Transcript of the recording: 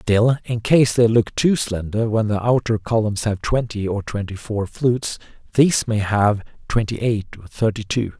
Still, in case they look too slender when the outer columns have 20 or 24 flutes, these may have 28 or 32.